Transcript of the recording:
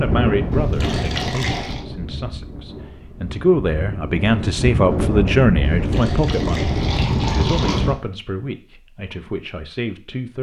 I married brothers in Huntingdons in Sussex, and to go there I began to save up for the journey out of my pocket money. It was only 3 per week, out of which I saved 2/3.